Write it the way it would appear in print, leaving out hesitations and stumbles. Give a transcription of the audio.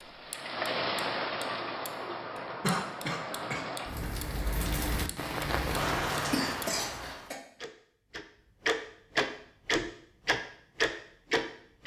(no speech)